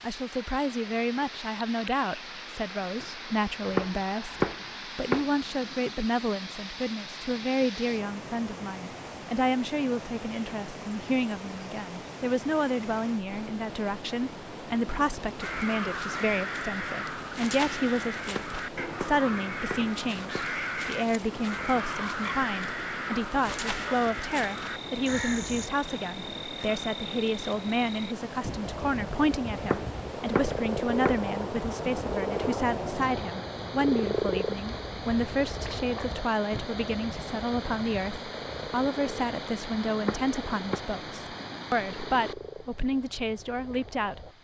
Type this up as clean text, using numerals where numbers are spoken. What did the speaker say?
"I shall surprise you very much, I have no doubt," said Rose, naturally embarrassed, "but you once showed great benevolence and goodness to a very dear young friend of mine, and I am sure you will take an interest in hearing of me again." There was no other dwelling near in that direction, and the prospect it commanded was very extensive. And yet he was asleep. Suddenly the scene changed. The air became close and confined, and he thought, with a glow of terror, that he was in the Jew's house again. There sat the hideous old man in his accustomed corner, pointing at him, and whispering to another man with his face averted, who sat beside him. One beautiful evening, when the first shades of twilight were beginning to settle upon the earth, Oliver sat at this window intent upon his books. But, opening the chaise door, leaped out,